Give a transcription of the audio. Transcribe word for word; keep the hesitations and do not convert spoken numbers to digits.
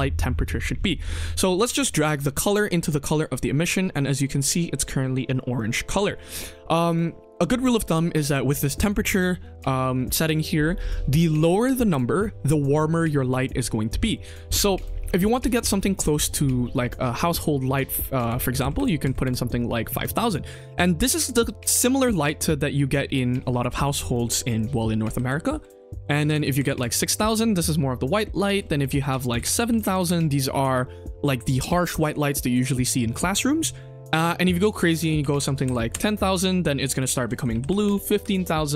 light temperature should be. So let's just drag the color into the color of the emission, and as you can see, it's currently an orange color. Um, a good rule of thumb is that with this temperature um, setting here, the lower the number, the warmer your light is going to be. So if you want to get something close to like a household light, uh, for example, you can put in something like five thousand. And this is the similar light to, that you get in a lot of households in, well, in North America. And then if you get like six thousand, this is more of the white light. Then if you have like seven thousand, these are like the harsh white lights that you usually see in classrooms. Uh, and if you go crazy and you go something like ten thousand, then it's going to start becoming blue. Fifteen thousand.